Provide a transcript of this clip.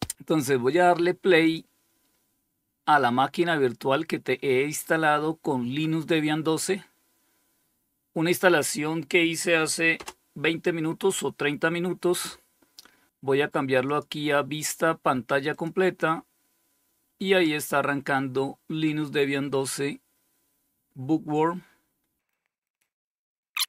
Entonces voy a darle play a la máquina virtual que te he instalado con Linux Debian 12. Una instalación que hice hace 20 minutos o 30 minutos. Voy a cambiarlo aquí a vista pantalla completa. Y ahí está arrancando Linux Debian 12 Bookworm.